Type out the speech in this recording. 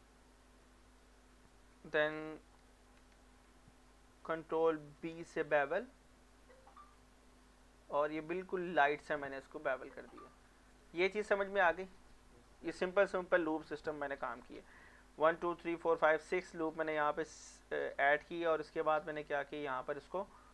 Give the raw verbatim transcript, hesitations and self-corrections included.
Then control B से bevel, और ये बिल्कुल लाइट से मैंने इसको बेवल कर दिया। ये चीज़ समझ में आ गई। ये सिंपल सिंपल लूप सिस्टम मैंने काम किया। One two three four five six loop मैंने यहाँ पे ऐड किया और इसके बाद मैंने क्या किया, यहाँ पर इसको